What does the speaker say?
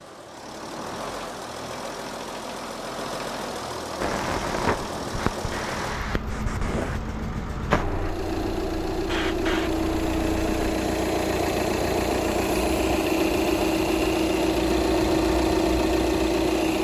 (no speech)